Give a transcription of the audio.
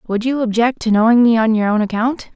Would you object to knowing me on your own account?